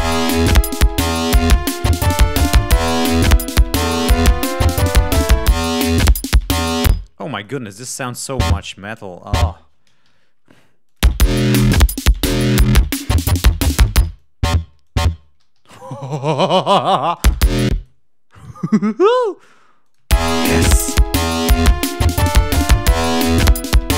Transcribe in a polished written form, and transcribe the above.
Oh my goodness, this sounds so much metal. Oh. Yes.